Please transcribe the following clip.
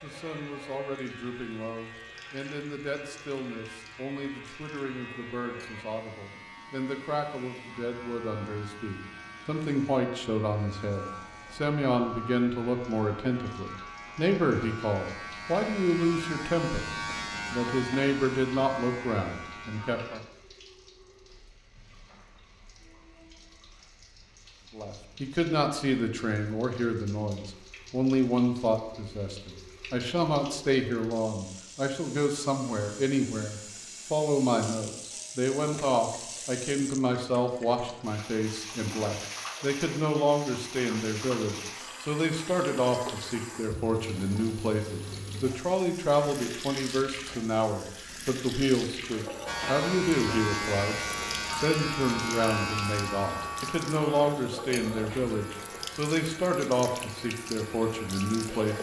The sun was already drooping low, and in the dead stillness, only the twittering of the birds was audible, and the crackle of the dead wood under his feet. Something white showed on his head. Semyon began to look more attentively. "Neighbor," he called, "why do you lose your temper?" But his neighbor did not look round, and kept up. He could not see the train or hear the noise. Only one thought possessed him. "I shall not stay here long. I shall go somewhere, anywhere. Follow my nose." They went off. I came to myself, washed my face, and left. They could no longer stay in their village, so they started off to seek their fortune in new places. The trolley traveled at 20 versts an hour, but the wheels squeaked. "How do you do?" he replied. Then turned around and made off. They could no longer stay in their village, so they started off to seek their fortune in new places.